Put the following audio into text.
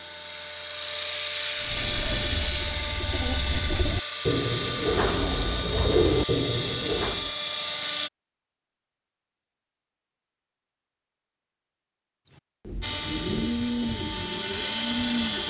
(no speech)